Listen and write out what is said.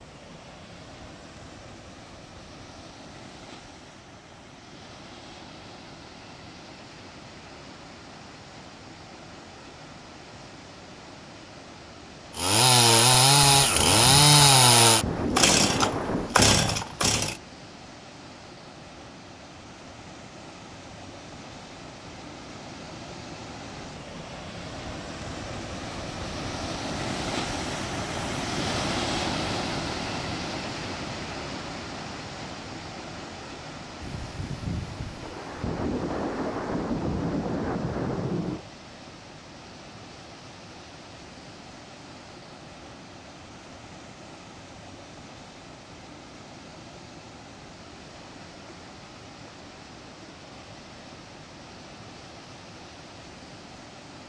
(no speech)